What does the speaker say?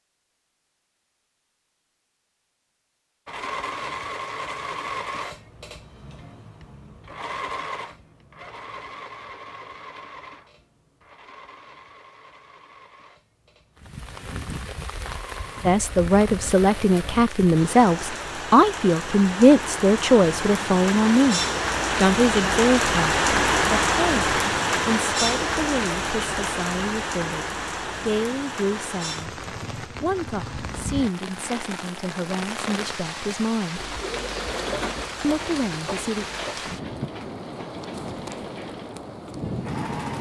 Possess the right of selecting a captain themselves, I feel convinced their choice would have fallen on me. Dante's observed that, but Harry, in spite of the relief his society afforded, daily grew sadder. One thought seemed incessantly to harass and distract his mind. He looked around to see the